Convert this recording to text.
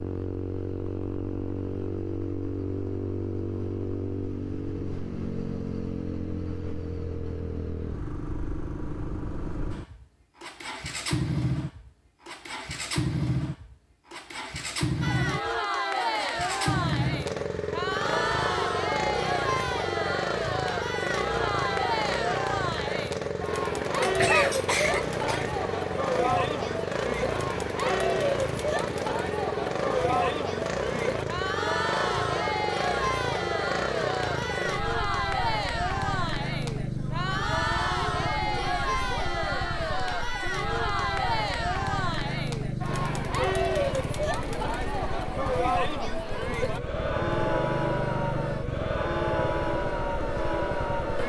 (no speech)